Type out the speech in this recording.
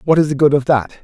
What is the good of that?